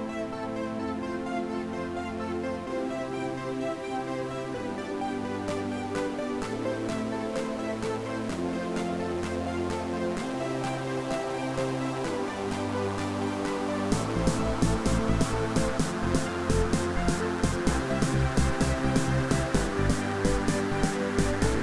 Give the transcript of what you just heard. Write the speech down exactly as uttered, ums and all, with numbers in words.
(no speech)